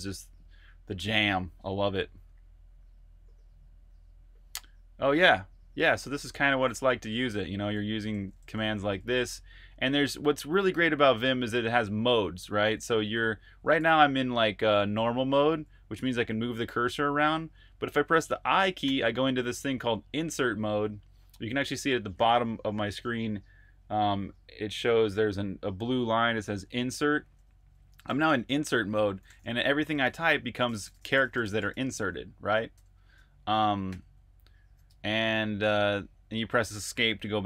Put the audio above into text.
just the jam. I love it. Oh yeah, so this is kind of what it's like to use it. You know, you're using commands like this, and there's what's really great about Vim is that it has modes, right? So right now I'm in like normal mode, which means I can move the cursor around. But if I press the I key, I go into this thing called insert mode. You can actually see it at the bottom of my screen. It shows there's a blue line. It says insert. I'm now in insert mode, and everything I type becomes characters that are inserted, right? And you press escape to go